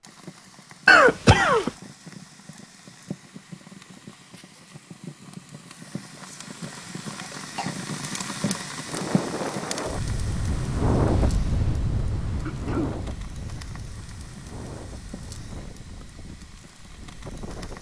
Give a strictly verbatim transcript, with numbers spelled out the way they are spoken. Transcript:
(no speech)